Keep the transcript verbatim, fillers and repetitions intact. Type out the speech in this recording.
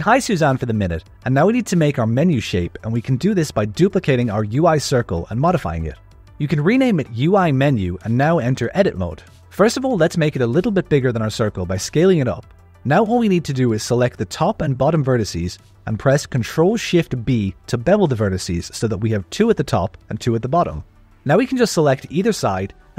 Hi Suzanne for the minute, and now we need to make our menu shape, and we can do this by duplicating our U I circle and modifying it. You can rename it U I menu and now enter edit mode. First of all, let's make it a little bit bigger than our circle by scaling it up. Now all we need to do is select the top and bottom vertices and press control shift B to bevel the vertices so that we have two at the top and two at the bottom. Now we can just select either side